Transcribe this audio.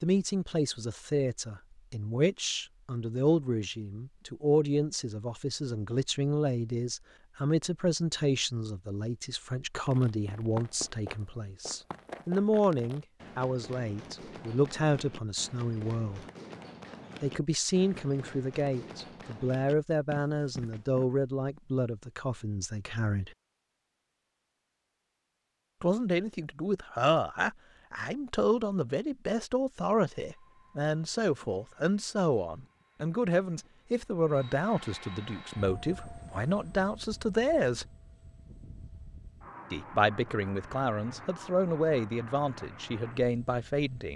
The meeting place was a theatre, in which, under the old regime, to audiences of officers and glittering ladies, amateur presentations of the latest French comedy had once taken place. In the morning, hours late, we looked out upon a snowy world. They could be seen coming through the gate, the blare of their banners and the dull red-like blood of the coffins they carried. It wasn't anything to do with her. I'm told on the very best authority, and so forth, and so on. And good heavens, if there were a doubt as to the Duke's motive, why not doubts as to theirs? He, by bickering with Clarence, had thrown away the advantage she had gained by fainting.